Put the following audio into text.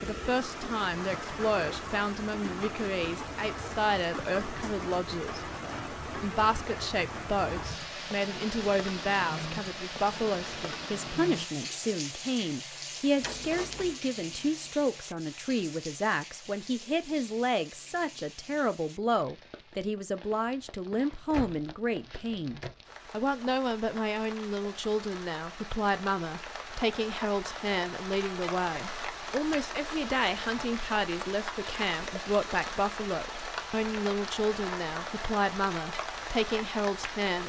For the first time, the explorers found among the Rickaree's 8-sided, earth-covered lodges, and basket-shaped boats made of interwoven boughs covered with buffalo skin. His punishment soon came. He had scarcely given 2 strokes on a tree with his axe when he hit his leg such a terrible blow that he was obliged to limp home in great pain. "I want no one but my own little children now," replied Mama, taking Harold's hand and leading the way. Almost every day hunting parties left the camp and brought back buffalo. "Only little children now," replied Mama, taking Harold's hand